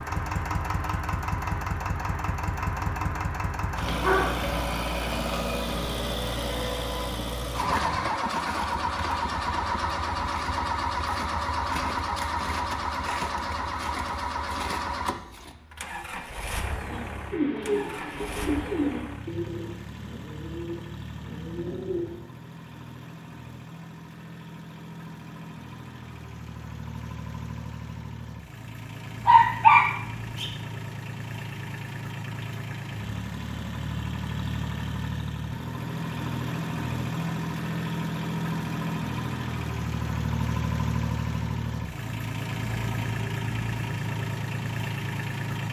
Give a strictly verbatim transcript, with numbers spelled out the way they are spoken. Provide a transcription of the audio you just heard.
(no speech)